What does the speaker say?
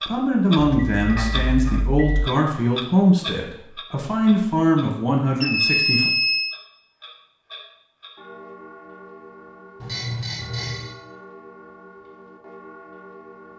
Prominent among them stands the old Garfield homestead, a fine farm of 165.